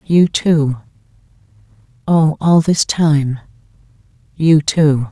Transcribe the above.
You too. Oh, all this time. You too.